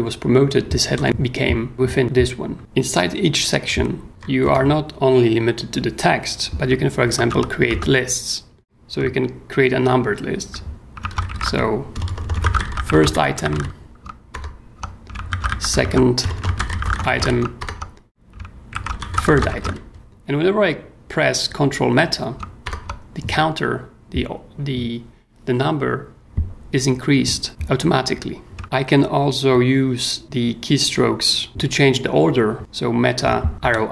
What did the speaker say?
was promoted, this headline became within this one. Inside each section, you are not only limited to the text, but you can, for example, create lists. So you can create a numbered list. So first item, second item, third item. And whenever I press Ctrl Meta, the counter, the number is increased automatically. I can also use the keystrokes to change the order. So Meta arrow